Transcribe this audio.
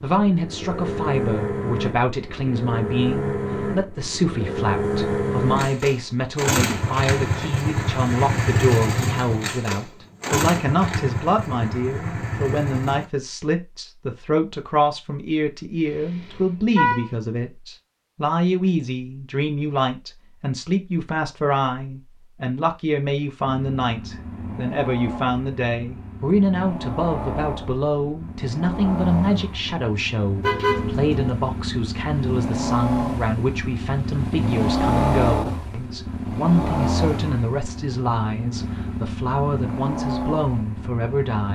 The vine had struck a fibre, which about it clings my being. Let the Sufi flout of my base metal make fire the key that shall unlock the door he howls without. For like enough 'tis blood, my dear, for when the knife has slit the throat across from ear to ear, 'twill bleed because of it. Lie you easy, dream you light, and sleep you fast for aye, and luckier may you find the night than ever you found the day. For in and out, above, about, below, 'tis nothing but a magic shadow show, played in a box whose candle is the sun, round which we phantom figures come and go. One thing is certain and the rest is lies, the flower that once is blown forever dies.